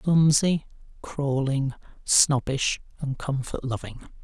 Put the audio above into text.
clumsy, crawling, snobbish and comfort-loving.